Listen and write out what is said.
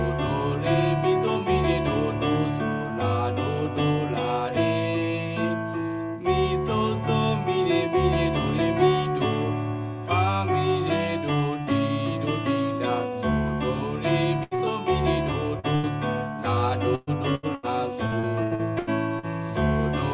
(no speech)